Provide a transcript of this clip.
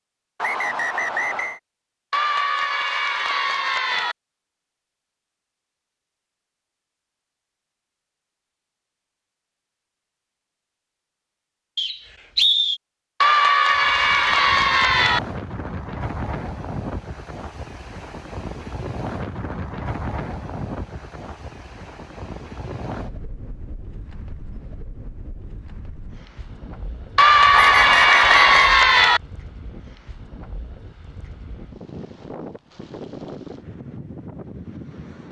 (no speech)